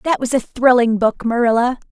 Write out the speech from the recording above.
That was a thrilling book, Marilla.